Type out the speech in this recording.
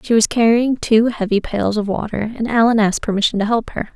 She was carrying 2 heavy pails of water, and Alan asked permission to help her.